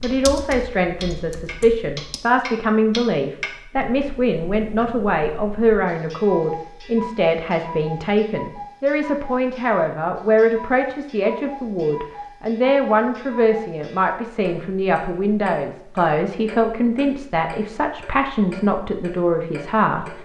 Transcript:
But it also strengthens the suspicion, fast becoming belief, that Miss Wynne went not away of her own accord, instead has been taken. There is a point, however, where it approaches the edge of the wood, and there one traversing it might be seen from the upper windows. Close, he felt convinced that, if such passions knocked at the door of his heart,